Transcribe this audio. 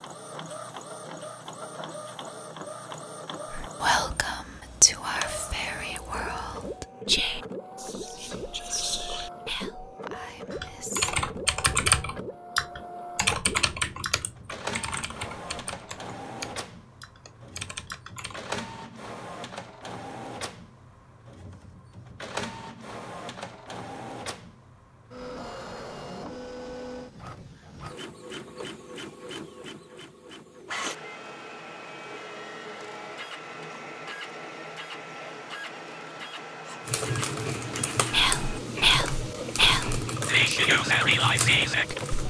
Welcome to our fairy world. I miss you. Please use every life music.